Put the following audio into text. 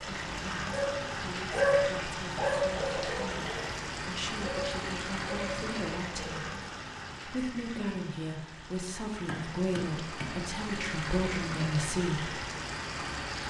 With no garden here, with suffering of great, a territory broken by the sea.